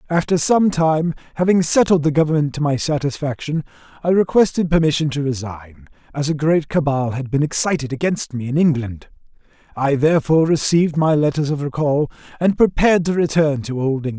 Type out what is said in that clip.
After some time, having settled the government to my satisfaction, I requested permission to resign, as a great cabal had been excited against me in England. I therefore received my letters of recall, and prepared to return to Old England.